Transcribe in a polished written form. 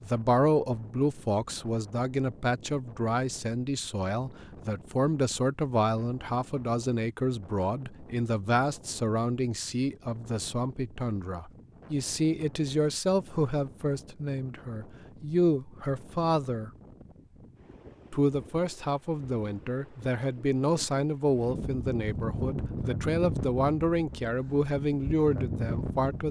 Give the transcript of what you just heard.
The burrow of blue fox was dug in a patch of dry, sandy soil that formed a sort of island 6 acres broad in the vast surrounding sea of the swampy tundra. You see, it is yourself who have first named her. You, her father. Through the first half of the winter, there had been no sign of a wolf in the neighborhood, the trail of the wandering caribou having lured them far to